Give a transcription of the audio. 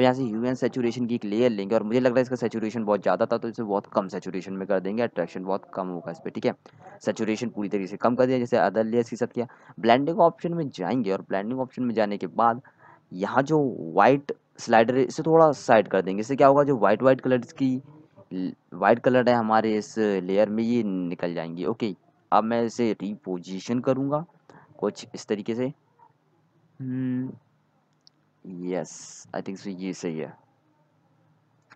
यहाँ से hue and saturation की एक लेयर लेंगे और मुझे लग रहा है इसका सैचुरेशन बहुत ज़्यादा था तो इसे बहुत कम सैचुरेशन में कर देंगे, अट्रैक्शन बहुत कम होगा इस पर। ठीक है, सैचुरेशन पूरी तरीके से कम कर दिया जैसे अदर लेयर्स के साथ किया। ब्लेंडिंग ऑप्शन में जाएंगे और ब्लेंडिंग ऑप्शन में जाने के बाद यहाँ जो वाइट स्लाइडर है इसे थोड़ा साइड कर देंगे। इससे क्या होगा, जो वाइट कलर है हमारे इस लेयर में ये निकल जाएंगे। ओके, अब मैं इसे रिपोजिशन करूँगा कुछ इस तरीके से। यस, आई थिंक सो ये सही है।